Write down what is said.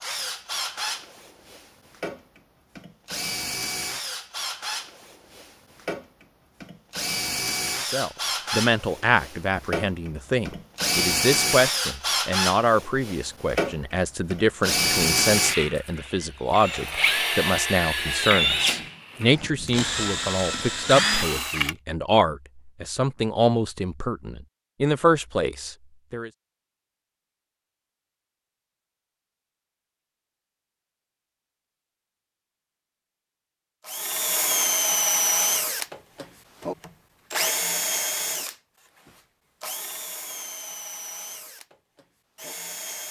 Self, the mental act of apprehending the thing. It is this question, and not our previous question as to the difference between sense data and the physical object, that must now concern us. Nature seems to look on all fixed-up poetry and art as something almost impertinent. In the first place, there is